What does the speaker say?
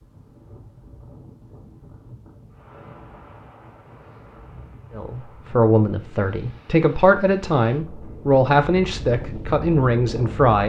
For a woman of 30. Take a part at a time, roll half an inch thick, cut in rings, and fry.